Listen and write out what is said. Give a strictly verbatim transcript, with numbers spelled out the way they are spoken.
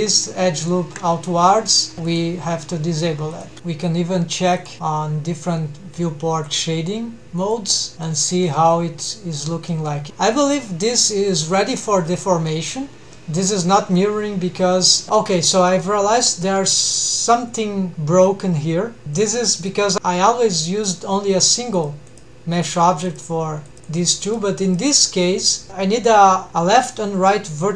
this edge loop outwards, we have to disable it. We can even check on different viewport shading modes and see how it is looking like. I believe this is ready for deformation. This is not mirroring because, okay, so I've realized there's something broken here. This is because I always used only a single mesh object for these two, but in this case I need a, a left and right vertical